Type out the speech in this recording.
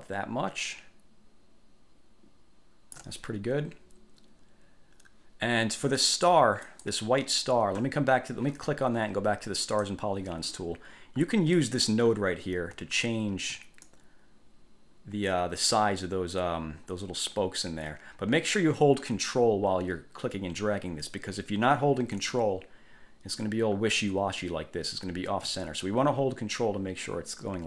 that much. That's pretty good. And for the star, this white star, let me click on that and go back to the stars and polygons tool. You can use this node right here to change the size of those little spokes in there. But make sure you hold control while you're clicking and dragging this, because if you're not holding control, it's going to be all wishy-washy like this. It's going to be off center. So we want to hold control to make sure it's going